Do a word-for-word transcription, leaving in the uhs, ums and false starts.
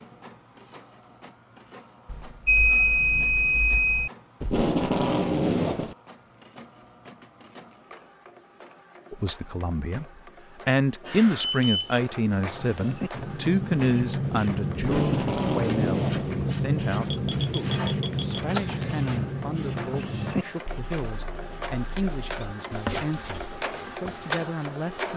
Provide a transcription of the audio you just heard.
was the Columbia, and in the spring of eighteen oh seven, two canoes under Jules Quesnel sent out. Spanish cannon thundered loudly and shook the hills, and English guns made answer, close together on the left